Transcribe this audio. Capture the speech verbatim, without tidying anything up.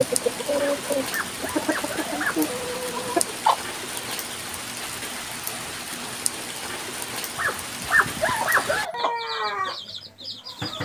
(no speech)